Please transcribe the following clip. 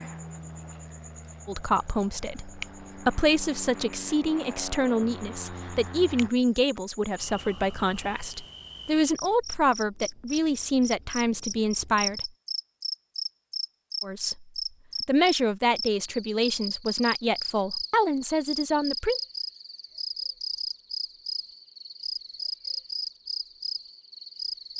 Old Cop homestead. A place of such exceeding external neatness that even Green Gables would have suffered by contrast. There is an old proverb that really seems at times to be inspired. The measure of that day's tribulations was not yet full. Alan says it is on the print.